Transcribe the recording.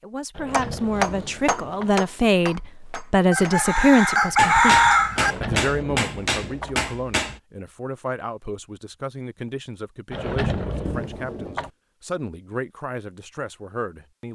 It was perhaps more of a trickle than a fade, but as a disappearance it was complete. At the very moment when Fabrizio Colonna, in a fortified outpost, was discussing the conditions of capitulation with the French captains, suddenly great cries of distress were heard.